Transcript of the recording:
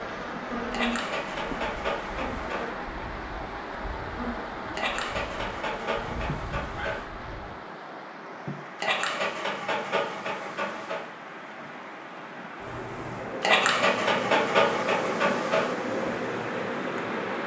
(no speech)